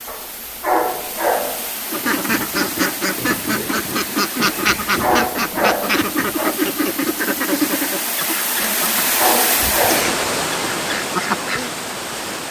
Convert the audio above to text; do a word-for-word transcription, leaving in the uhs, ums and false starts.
(no speech)